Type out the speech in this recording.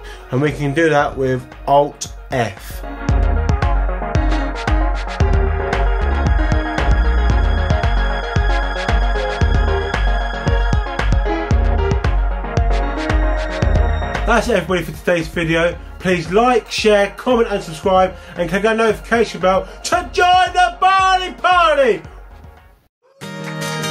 and we can do that with Alt F. That's it everybody for today's video. Please like, share, comment and subscribe, and click that notification bell to join the party!